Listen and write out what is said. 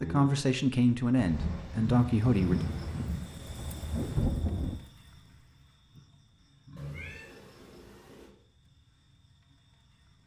The conversation came to an end, and Don Quixote